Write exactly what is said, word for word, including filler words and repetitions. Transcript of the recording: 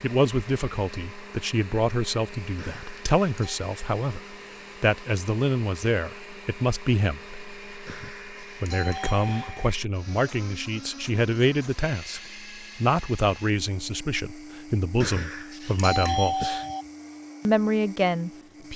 It was with difficulty that she had brought herself to do that, telling herself, however, that as the linen was there, it must be hemmed. When there had come a question of marking the sheets, she had evaded the task, not without raising suspicion in the bosom of Madame Bosse. Memory again